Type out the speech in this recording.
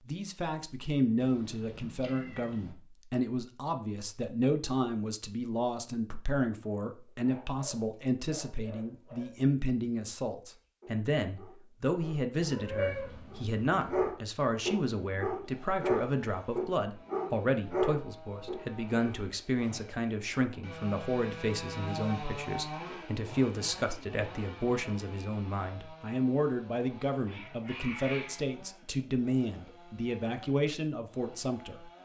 These facts became known to the Confederate government, and it was obvious that no time was to be lost in preparing for, and if possible anticipating, the impending assault. And then, though he had visited her, he had not, as far as she was aware, deprived her of a drop of blood. Already Teufelsbürst had begun to experience a kind of shrinking from the horrid faces in his own pictures, and to feel disgusted at the abortions of his own mind. I am ordered by the government of the Confederate States to demand the evacuation of Fort Sumter.